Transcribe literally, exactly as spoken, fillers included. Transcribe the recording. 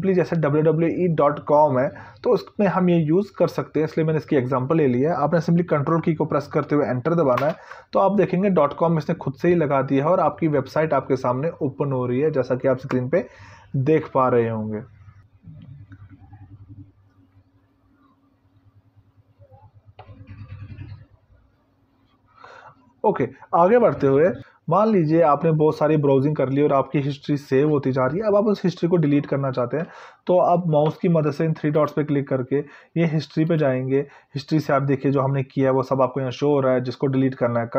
Simply जैसे W W E dot com है तो उसमें हम ये यूज़ कर सकते हैं, इसलिए मैंने इसकी एग्जांपल ले लिया है। आपने सिंपली कंट्रोल की को प्रेस करते हुए एंटर दबाना है तो आप देखेंगे डॉट कॉम इसने खुद से ही लगा दिया है और आपकी वेबसाइट आपके सामने ओपन हो रही है, जैसा कि आप स्क्रीन पे देख पा रहे होंगे। ओके okay, आगे बढ़ते हुए मान लीजिए आपने बहुत सारी ब्राउजिंग कर ली और आपकी हिस्ट्री सेव होती जा रही है। अब आप उस हिस्ट्री को डिलीट करना चाहते हैं तो आप माउस की मदद से इन थ्री डॉट्स पे क्लिक करके ये हिस्ट्री पे जाएंगे। हिस्ट्री से आप देखिए जो हमने किया है वो सब आपको यहाँ शो हो रहा है। जिसको डिलीट करना है